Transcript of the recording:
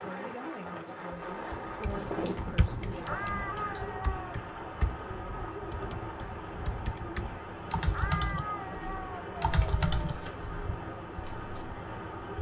Where are we going, Miss Frenzy? Who wants to go first?